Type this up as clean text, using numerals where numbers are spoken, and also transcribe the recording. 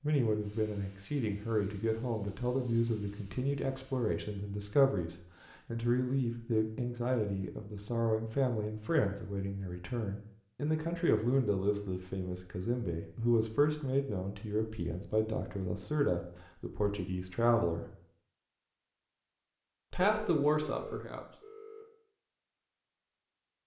Minnie would have been in an exceeding hurry to get home to tell the news of the continued explorations and discoveries, and to relieve the anxiety of the sorrowing family and friends awaiting their return. In the country of Lunda lives the famous Cazembe, who was first made known to Europeans by Dr. Lacerda, the Portuguese traveler. Path to Warsaw, perhaps.